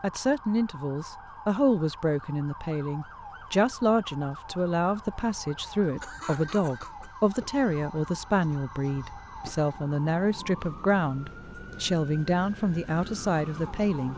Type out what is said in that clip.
At certain intervals, a hole was broken in the paling, just large enough to allow of the passage through it of a dog, of the terrier or the spaniel breed, himself on the narrow strip of ground, shelving down from the outer side of the paling